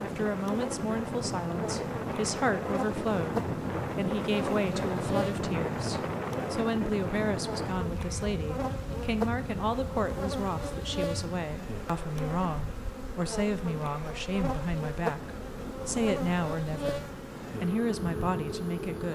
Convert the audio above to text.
After a moment's mournful silence, his heart overflowed, and he gave way to a flood of tears. So when Bleoberis was gone with this lady, King Mark and all the court was wroth that she was away. Offer me wrong, or say of me wrong, or shame behind my back. Say it now or never, and here is my body to make it good.